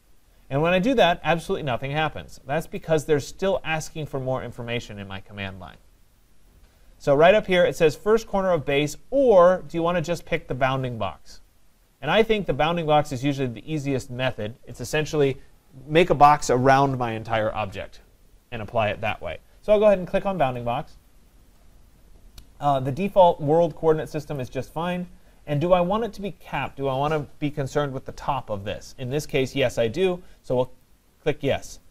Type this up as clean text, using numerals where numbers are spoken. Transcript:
And when I do that, absolutely nothing happens. That's because they're still asking for more information in my command line. So right up here, it says first corner of base, or do you want to just pick the bounding box? And I think the bounding box is usually the easiest method. It's essentially make a box around my entire object and apply it that way. So I'll go ahead and click on bounding box. The default world coordinate system is just fine. And do I want it to be capped? Do I want to be concerned with the top of this? In this case, yes, I do. So we'll click yes.